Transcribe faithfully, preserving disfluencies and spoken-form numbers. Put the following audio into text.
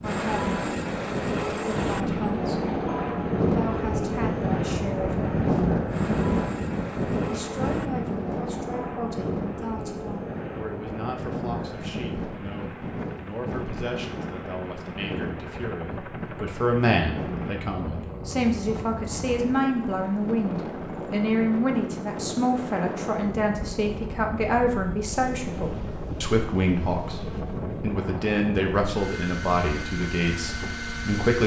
Have thou taught, thou hast had thy share of life. He strode over the prostrate body and darted on. For it was not for flocks of sheep, no, nor for possessions that thou wast angered to fury, but for a man thy comrade. Seems as if I could see his mane blow in the wind, and hear him whinny to that small feller trotting down to see if he can't get over and be sociable. Swift-winged hawks, and with a din they rustled in a body to the gates, and quickly